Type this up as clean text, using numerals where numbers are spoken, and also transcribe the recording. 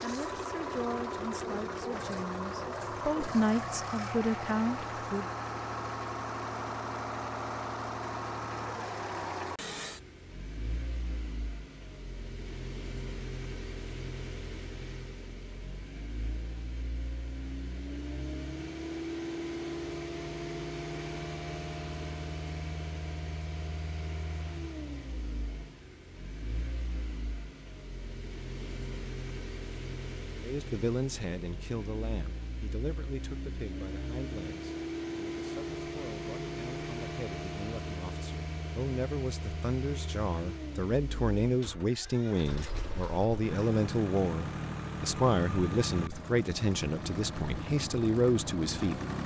and with Sir George and stout Sir James, both knights of good account, raised the villain's head and killed the lamb. He deliberately took the pig by the hind legs, and with a sudden twirl brought it down on the head of the unlucky officer. Oh, never was the thunder's jar, the red tornado's wasting wing, or all the elemental war. The squire, who had listened with great attention up to this point, hastily rose to his feet.